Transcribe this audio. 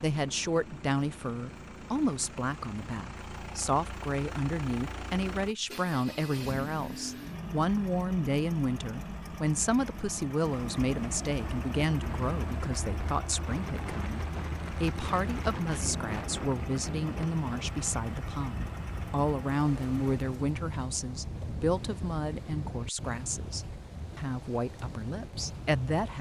They had short, downy fur, almost black on the back, soft gray underneath, and a reddish brown everywhere else. One warm day in winter, when some of the pussy willows made a mistake and began to grow because they thought spring had come, a party of muskrats were visiting in the marsh beside the pond. All around them were their winter houses, built of mud and coarse grasses, have white upper lips. At that